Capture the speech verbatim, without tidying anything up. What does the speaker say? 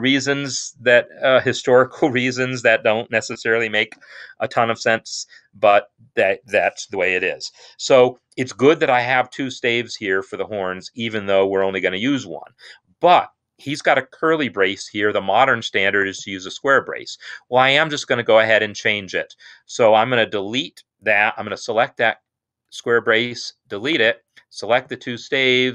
reasons that uh, historical reasons that don't necessarily make a ton of sense, but that that's the way it is. So it's good that I have two staves here for the horns, even though we're only going to use one. But he's got a curly brace here. The modern standard is to use a square brace. Well, I am just going to go ahead and change it. So I'm going to delete that. I'm going to select that square brace, delete it, select the two staves,